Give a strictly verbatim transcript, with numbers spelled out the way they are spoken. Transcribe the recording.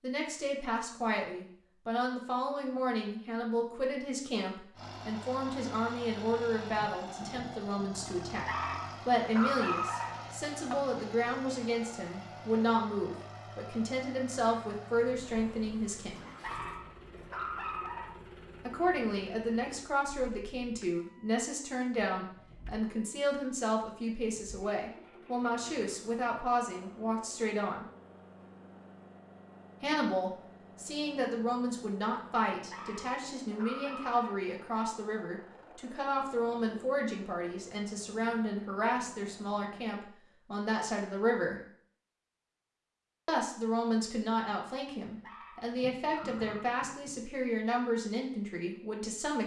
The next day passed quietly, but on the following morning Hannibal quitted his camp and formed his army in order of battle to tempt the Romans to attack. But Aemilius, sensible that the ground was against him, would not move, but contented himself with further strengthening his camp. Accordingly, at the next crossroad they came to, Nessus turned down and concealed himself a few paces away, while Malchus, without pausing, walked straight on. Hannibal, seeing that the Romans would not fight, detached his Numidian cavalry across the river to cut off the Roman foraging parties and to surround and harass their smaller camp on that side of the river. Thus the Romans could not outflank him, and the effect of their vastly superior numbers in infantry would to some